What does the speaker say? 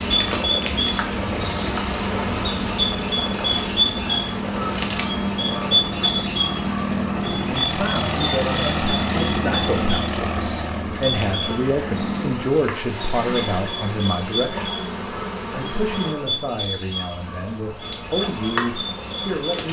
Tobacco factory and had to reopen it, and George should potter about under my direction. And pushing him aside every now and then with, "Oh, you, here, let me